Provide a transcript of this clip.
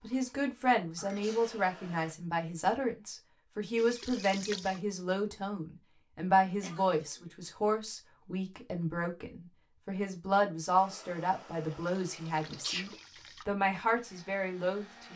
But his good friend was unable to recognize him by his utterance, for he was prevented by his low tone, and by his voice, which was hoarse, weak, and broken, for his blood was all stirred up by the blows he had received. Though my heart is very loath to